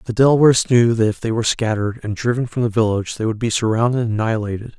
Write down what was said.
The Delawares knew that if they were scattered and driven from the village, they would be surrounded and annihilated.